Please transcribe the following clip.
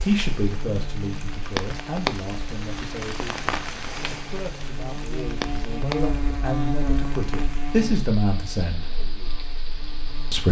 He should be the first to leave them to clear, and the last when necessary to retreat, the first to mount the walls of the Bormola, and never to quit it. This is the man to send.